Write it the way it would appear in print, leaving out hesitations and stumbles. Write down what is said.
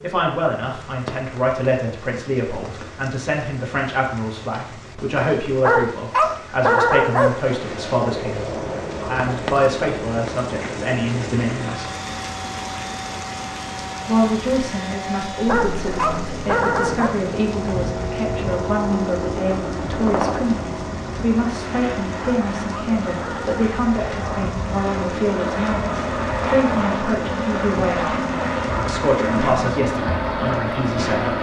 If I am well enough, I intend to write a letter to Prince Leopold and to send him the French Admiral's flag, which I hope you will approve of, as it was taken on the coast of his father's kingdom, and by as faithful a subject as any in his dominions. While rejoicing as must all good citizens at the discovery of evildoers and the capture of one member of the Daemons victorious criminals, we must state in clearness and candour that their conduct has been, while on the field as malice, free from approach in every way. The squadron passes yesterday under an easy sail.